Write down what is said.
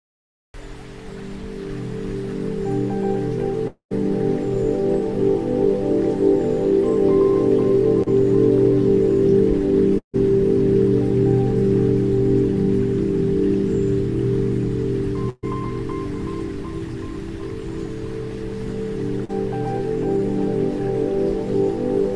(no speech)